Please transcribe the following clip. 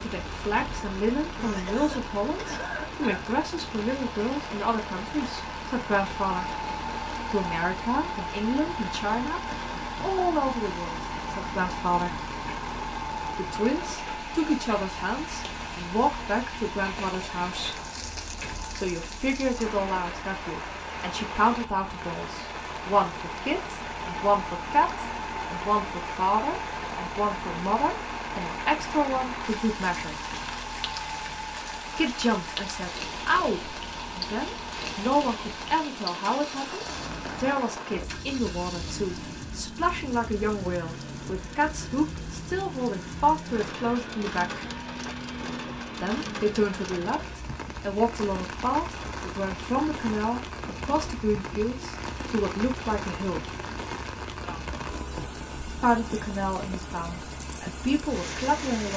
to get flax and linen from the mills of Holland to make dresses for little girls in other countries, said Grandfather. To America, and England, and China, all over the world, said Grandfather. The twins took each other's hands and walked back to Grandmother's house. So you figured it all out, have you? And she counted out the balls. 1 for Kit, and 1 for Cat, and 1 for Father, and 1 for Mother, and an extra one for good measure. Kit jumped and said, "Ow!" And then, no one could ever tell how it happened, there was Kit in the water too, splashing like a young whale, with Cat's hook still holding fast to its clothes in the back. Then they turned to the left and walked along a path that went from the canal across the green fields to what looked like a hill. Part of the canal in the town, and people were clattering